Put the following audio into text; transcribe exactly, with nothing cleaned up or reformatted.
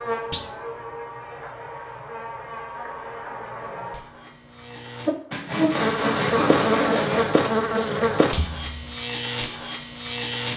(no speech)